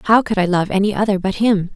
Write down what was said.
How could I love any other but him?